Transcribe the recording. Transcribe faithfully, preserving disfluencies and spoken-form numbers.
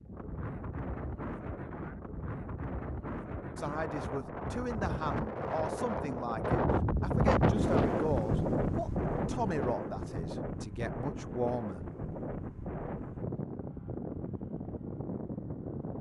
Is with two in the hand or something like it. I forget just how it goes. What Tommy rot that is. To get much warmer.